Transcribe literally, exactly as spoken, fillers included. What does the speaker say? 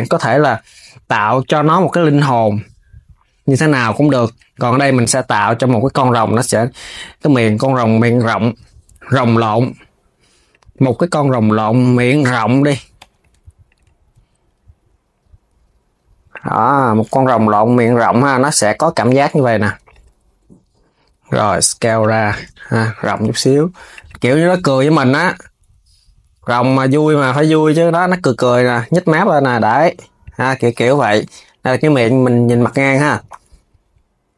có thể là tạo cho nó một cái linh hồn như thế nào cũng được. Còn ở đây mình sẽ tạo cho một cái con rồng, nó sẽ cái miệng con rồng miệng rộng, rồng lộn, một cái con rồng lộn miệng rộng đi. Đó, một con rồng lộn miệng rộng ha, nó sẽ có cảm giác như vậy nè. Rồi scale ra ha, rộng chút xíu, kiểu như nó cười với mình á. Rồng mà vui mà phải vui chứ, đó nó cười cười nè, nhếch mép lên nè, đấy ha, kiểu kiểu vậy. Đây là cái miệng mình nhìn mặt ngang ha.